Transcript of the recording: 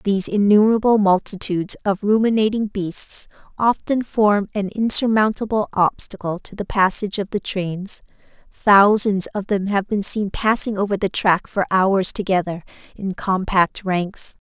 These innumerable multitudes of ruminating beasts often form an insurmountable obstacle to the passage of the trains. Thousands of them have been seen passing over the track for hours together in compact ranks.